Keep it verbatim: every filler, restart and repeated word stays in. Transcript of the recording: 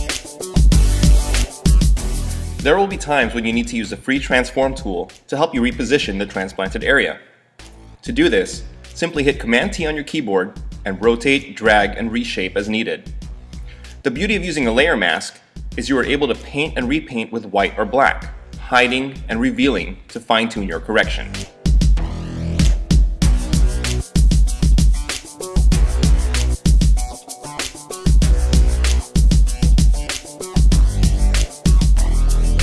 There will be times when you need to use the free transform tool to help you reposition the transplanted area. To do this, simply hit Command T on your keyboard and rotate, drag, and reshape as needed. The beauty of using a layer mask is you are able to paint and repaint with white or black, hiding and revealing to fine-tune your correction.